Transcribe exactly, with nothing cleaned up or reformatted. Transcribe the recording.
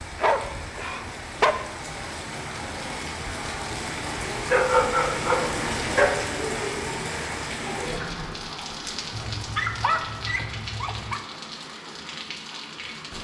(no speech)